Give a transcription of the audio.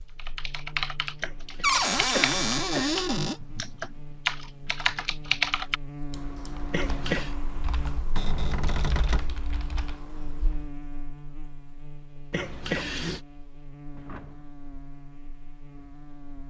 (no speech)